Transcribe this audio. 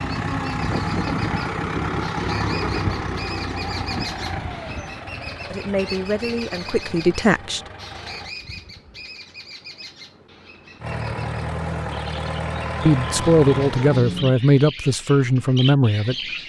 But it may be readily and quickly detached. He'd spoiled it altogether, for I've made up this version from the memory of it,